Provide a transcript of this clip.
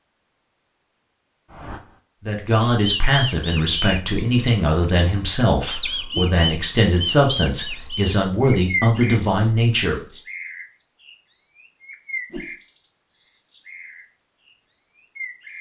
That God is passive in respect to anything other than himself, or than extended substance, is unworthy of the divine nature.